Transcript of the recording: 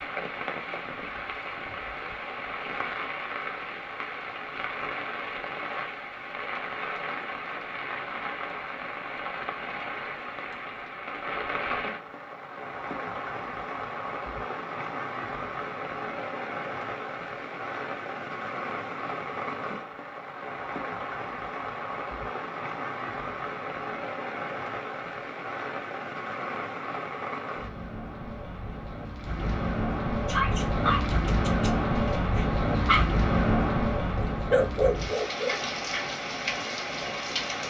(no speech)